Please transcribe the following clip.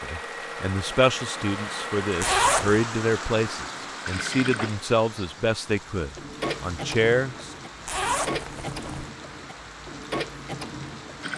and the special students for this hurried to their places and seated themselves as best they could on chairs,